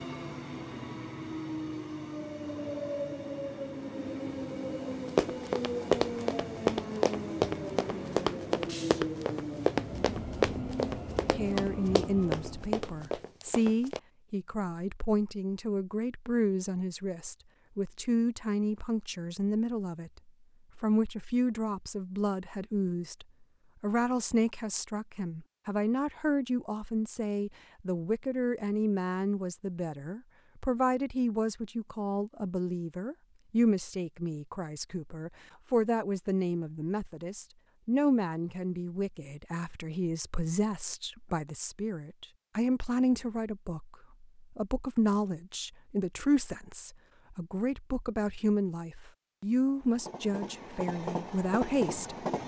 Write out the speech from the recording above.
Hair in the inmost paper. See? He cried, pointing to a great bruise on his wrist, with 2 tiny punctures in the middle of it, from which a few drops of blood had oozed. A rattlesnake has struck him. Have I not heard you often say, the wickeder any man was the better, provided he was what you call a believer? You mistake me, cries Cooper, for that was the name of the Methodist. No man can be wicked after he is possessed by the Spirit. I am planning to write a book of knowledge, in the true sense, a great book about human life. You must judge fairly, without haste,